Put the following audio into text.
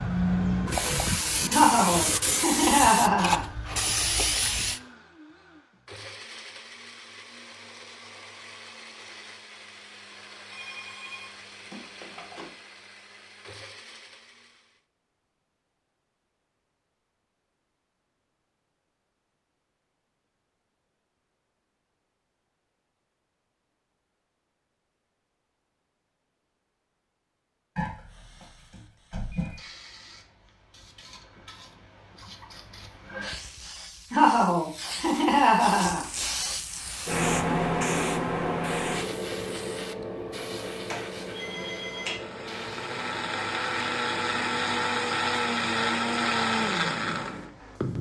Oh.